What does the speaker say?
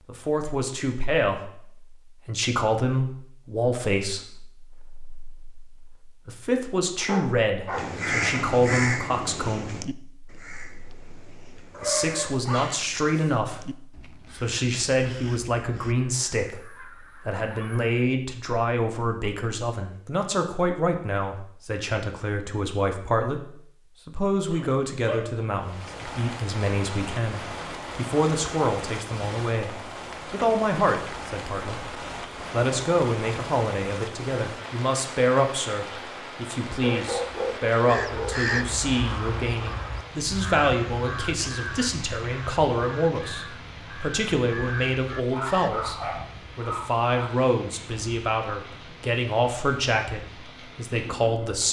The fourth was too pale, and she called him Wallface. The fifth was too red, so she called him Coxcomb. The sixth was not straight enough, so she said he was like a green stick that had been laid to dry over a baker's oven. The nuts are quite ripe now, said Chanticleer to his wife Partlet. Suppose we go together to the mountains, eat as many as we can, before the squirrel takes them all away. With all my heart, said Partlet. Let us go and make a holiday of it together. You must bear up, sir. If you please, bear up until you see you're gaining. This is valuable in cases of dysentery and cholera morbus, particularly when made of old fowls, were the 5 rogues busy about her, getting off her jacket, as they called the